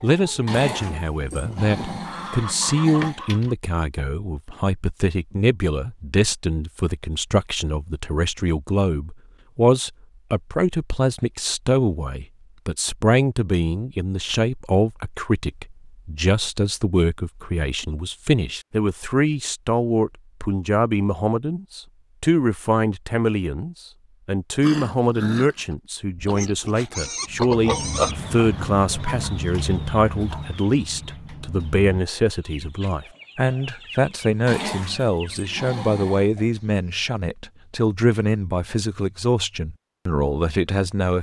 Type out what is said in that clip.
Let us imagine, however, that concealed in the cargo of hypothetic nebula destined for the construction of the terrestrial globe was a protoplasmic stowaway that sprang to being in the shape of a critic, just as the work of creation was finished. There were 3 stalwart Punjabi Mohammedans, 2 refined Tamilians, and 2 Mohammedan merchants who joined us later. Surely a third-class passenger is entitled at least to the bare necessities of life. And that they know it themselves is shown by the way these men shun it, till driven in by physical exhaustion, that it has no